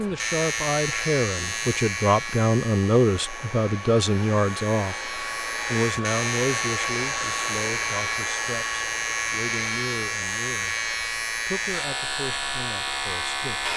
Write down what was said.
The sharp-eyed heron, which had dropped down unnoticed about a dozen yards off, and was now noiselessly with slow, cautious steps, wading nearer and nearer, took her at the first glance for a stick.